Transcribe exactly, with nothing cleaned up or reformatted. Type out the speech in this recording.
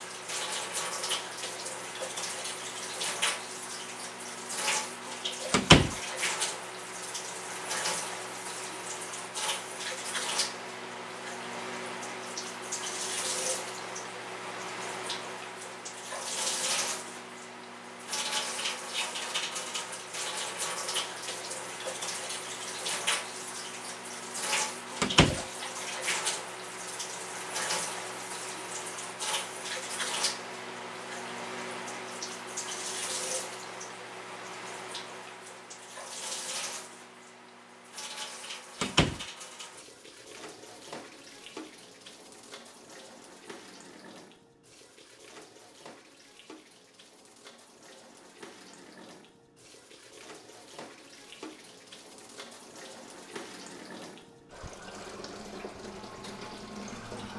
(no speech)